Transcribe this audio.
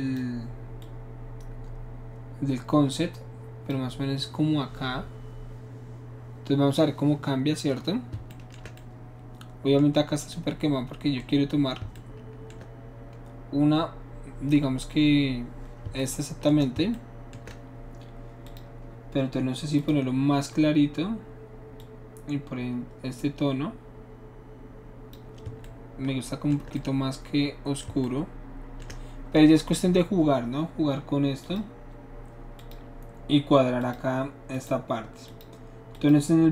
del concept, pero más o menos como acá. Entonces vamos a ver cómo cambia, ¿cierto? Obviamente acá está súper quemado porque yo quiero tomar una, digamos que esta exactamente, pero entonces no sé si ponerlo más clarito y poner este tono. Me gusta como un poquito más que oscuro, pero ya es cuestión de jugar, ¿no? Jugar con esto y cuadrar acá esta parte. Entonces en el